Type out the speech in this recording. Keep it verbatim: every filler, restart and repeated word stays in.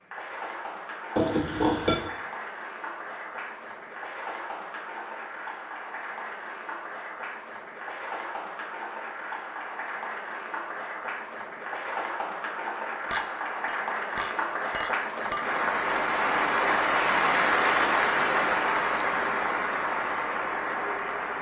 (no speech)